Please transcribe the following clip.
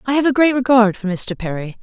I have a great regard for Mr. Perry,